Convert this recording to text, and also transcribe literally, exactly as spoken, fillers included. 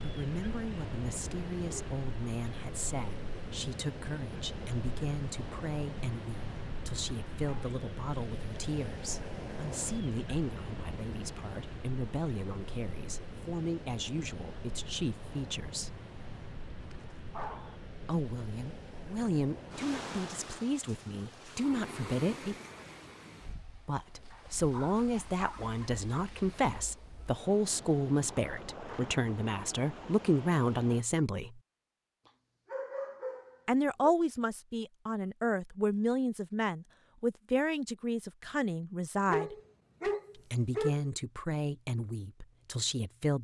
But remembering what the mysterious old man had said, she took courage and began to pray and weep till she had filled the little bottle with her tears. Unseemly anger on my lady's part and rebellion on Carrie's, forming as usual its chief features. Oh, William, William, do not be displeased with me. Do not forbid it. it. But so long as that one does not confess, the whole school must bear it, returned the master, looking round on the assembly. And there always must be on an earth where millions of men, with varying degrees of cunning, reside. And began to pray and weep till she had filled